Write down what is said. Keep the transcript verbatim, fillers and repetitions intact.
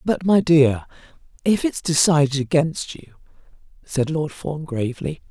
"But, my dear, if it's decided against you," said Lord Fawn gravely,